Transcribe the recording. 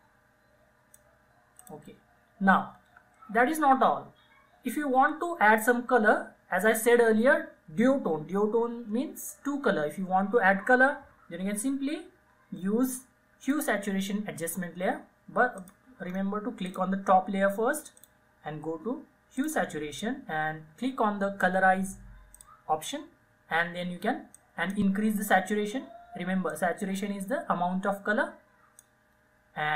Okay, now that is not all. If you want to add some color, as I said earlier, duotone means two color. If you want to add color, then you can simply use hue saturation adjustment layer, but remember to click on the top layer first and go to hue saturation and click on the colorize option, and then you can increase the saturation. Remember, saturation is the amount of color,